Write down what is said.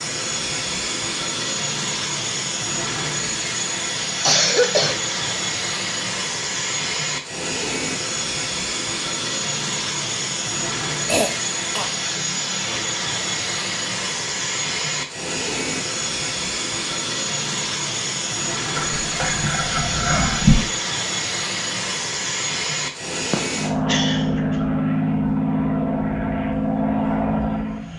(no speech)